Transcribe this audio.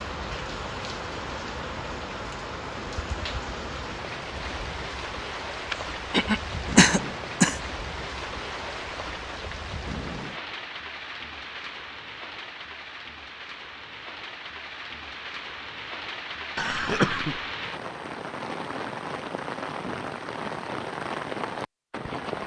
(no speech)